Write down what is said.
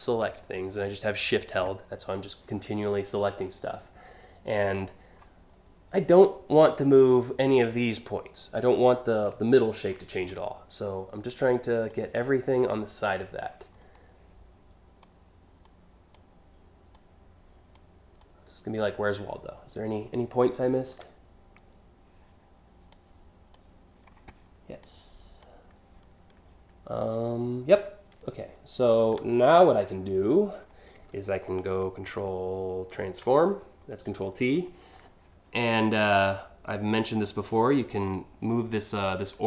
select things, and I just have shift held. That's why I'm just continually selecting stuff. And I don't want to move any of these points. I don't want the middle shape to change at all. So I'm just trying to get everything on the side of that. This is gonna be like, where's Waldo? Is there any points I missed? Yes. Yep. Okay. So now what I can do is I can go Control Transform. That's Control T. And I've mentioned this before, you can move this